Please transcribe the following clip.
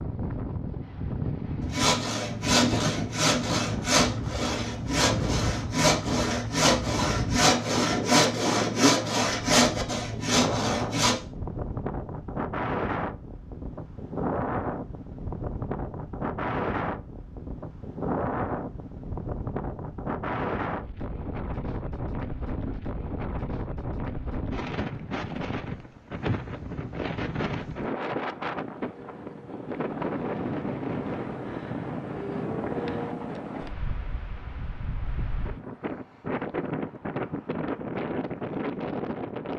(no speech)